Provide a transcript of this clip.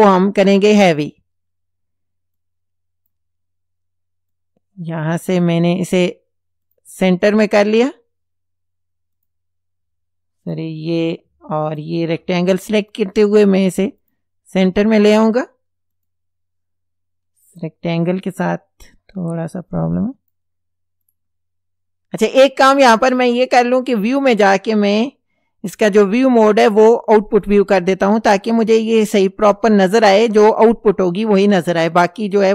हम करेंगे हैवी। यहां से मैंने इसे सेंटर में कर लिया। सॉरी, ये और ये रेक्टेंगल सिलेक्ट करते हुए मैं इसे सेंटर में ले आऊंगा। रेक्टेंगल के साथ थोड़ा सा प्रॉब्लम है। अच्छा, एक काम यहां पर मैं ये कर लूं कि व्यू में जाके मैं इसका जो व्यू मोड है वो आउटपुट व्यू कर देता हूं, ताकि मुझे ये सही प्रॉपर नजर आए, जो आउटपुट होगी वही नजर आए, बाकी जो है